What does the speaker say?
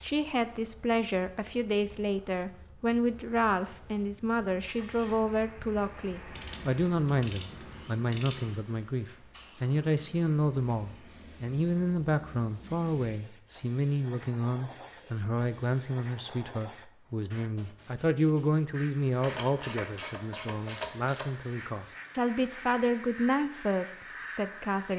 She had this pleasure a few days later, when with Ralph and his mother she drove over to Lochley. I do not mind them. I mind nothing but my grief. And yet I see and know them all, and even in the background, far away, see Minnie looking on, and her eye glancing on her sweetheart, who is near me. I thought you were going to leave me out altogether, said Mr. Omer, laughing till he coughed. Shall bid father good night first, said Catherine.